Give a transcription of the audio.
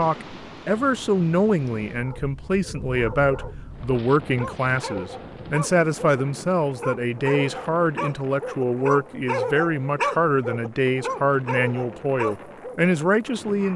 talk ever so knowingly and complacently about the working classes, and satisfy themselves that a day's hard intellectual work is very much harder than a day's hard manual toil, and is righteously